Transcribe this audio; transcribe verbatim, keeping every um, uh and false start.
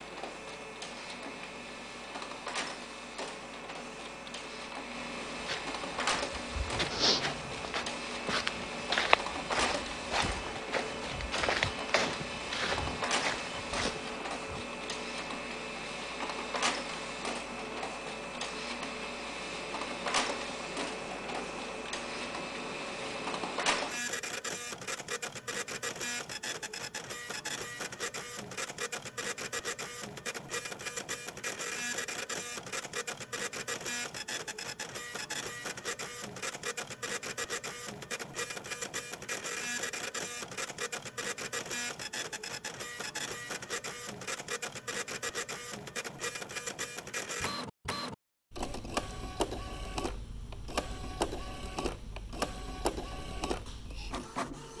(no speech)